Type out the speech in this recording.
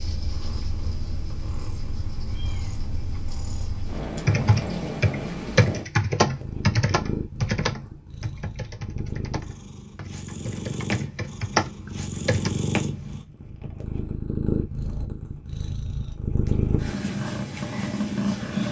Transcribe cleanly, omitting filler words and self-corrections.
(no speech)